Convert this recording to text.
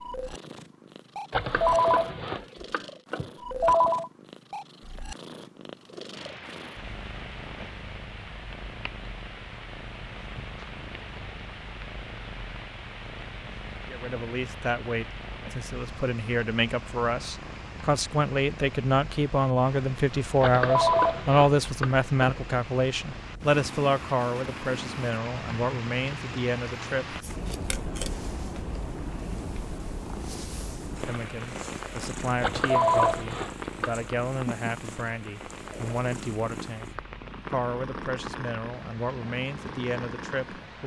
Rid of at least that weight since it was put in here to make up for us. Consequently, they could not keep on longer than 54 hours, and all this was a mathematical calculation. Let us fill our car with a precious mineral and what remains at the end of the trip. Pemmican, a supply of tea and coffee, about 1.5 gallons of brandy, and 1 empty water tank. Car with a precious mineral and what remains at the end of the trip.